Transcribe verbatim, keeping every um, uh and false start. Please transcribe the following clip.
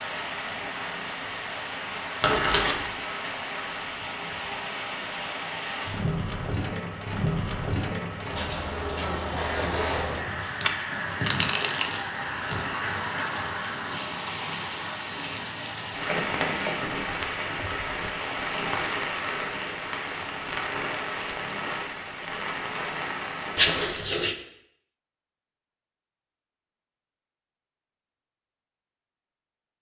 (no speech)